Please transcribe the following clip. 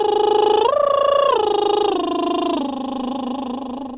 (no speech)